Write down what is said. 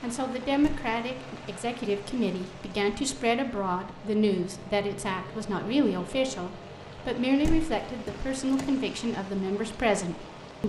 And so the Democratic Executive Committee began to spread abroad the news that its act was not really official, but merely reflected the personal conviction of the members present.